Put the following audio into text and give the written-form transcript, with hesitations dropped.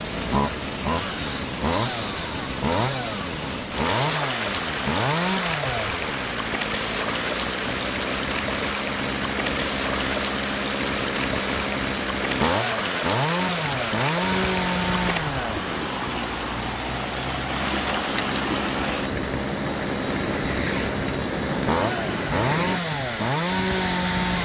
(no speech)